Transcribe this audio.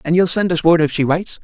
and you'll send us word if she writes?